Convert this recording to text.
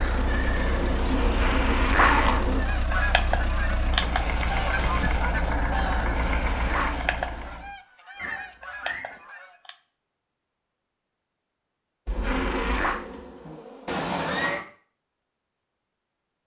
(no speech)